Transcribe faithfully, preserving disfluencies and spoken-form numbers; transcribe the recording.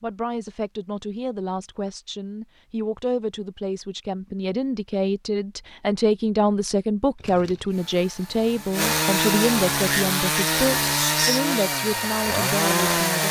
But Bryce affected not to hear the last question. He walked over to the place which Campany had indicated, and taking down the second book, carried it to an adjacent table, onto the index at the end of his book, an index written out in various